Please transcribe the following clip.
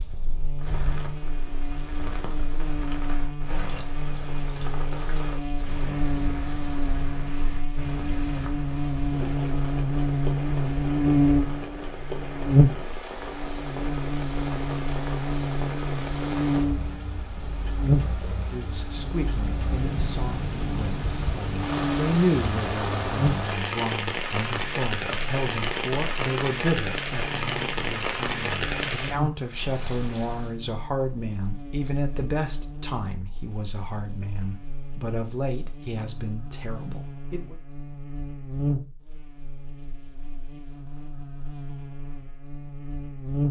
Boots squeaking in the soft winter cold. They knew where their weapons lay wrong, and the thought held them, for they were bitter at the loss of their comrade. The Count of Chateau Noir is a hard man. Even at the best time he was a hard man, but of late he has been terrible.